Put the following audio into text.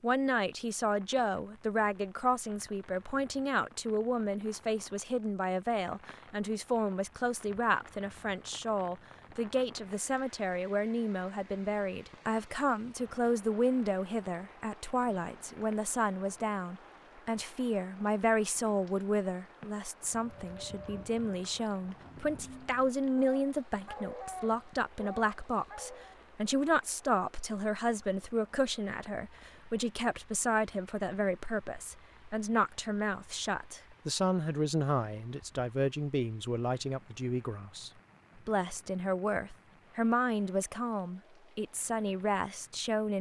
One night he saw Joe, the ragged crossing sweeper, pointing out to a woman whose face was hidden by a veil, and whose form was closely wrapped in a French shawl, the gate of the cemetery where Nemo had been buried. "I have come to close the window hither at twilight when the sun was down, and fear my very soul would wither, lest something should be dimly shown." 20,000 millions of banknotes locked up in a black box, and she would not stop till her husband threw a cushion at her, which he kept beside him for that very purpose, and knocked her mouth shut. The sun had risen high, and its diverging beams were lighting up the dewy grass. Blessed in her worth, her mind was calm, its sunny rest shone in